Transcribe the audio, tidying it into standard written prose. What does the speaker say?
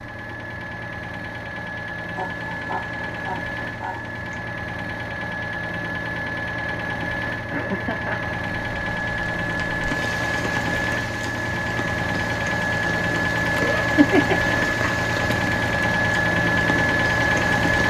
(no speech)